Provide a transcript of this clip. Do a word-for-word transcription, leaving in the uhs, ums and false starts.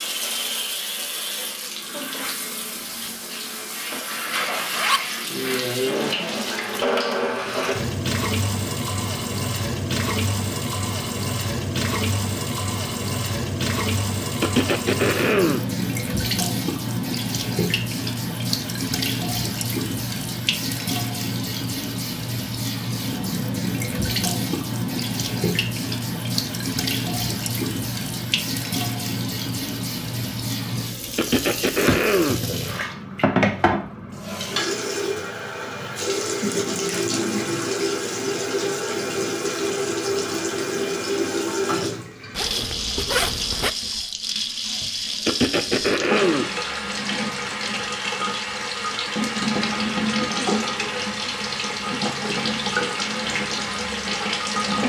(no speech)